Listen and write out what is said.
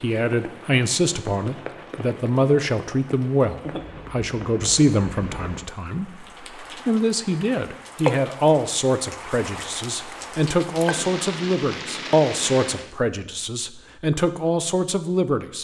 He added, "I insist upon it, that the mother shall treat them well. I shall go to see them from time to time." And this he did. He had all sorts of prejudices, and took all sorts of liberties.